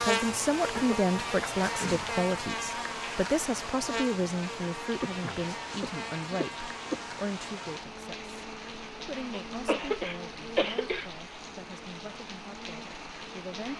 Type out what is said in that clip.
has been somewhat condemned for its laxative qualities, but this has possibly arisen from the fruit having been eaten unripe, or in too great excess. Pudding may also be boiled in a large broth that has been wetted in hot water, with a then